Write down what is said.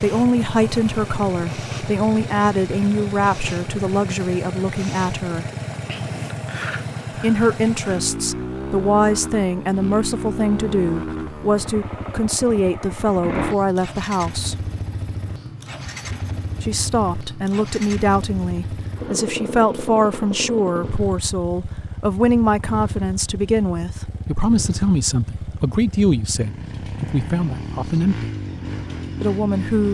They only heightened her color. They only added a new rapture to the luxury of looking at her. In her interests, the wise thing and the merciful thing to do was to conciliate the fellow before I left the house. She stopped and looked at me doubtingly, as if she felt far from sure, poor soul, of winning my confidence to begin with. You promised to tell me something. A great deal, you said, if we found that coffin empty. But a woman who